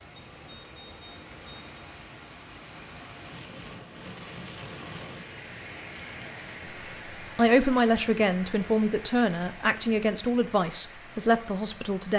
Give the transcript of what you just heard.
I open my letter again to inform you that Turner, acting against all advice, has left the hospital today.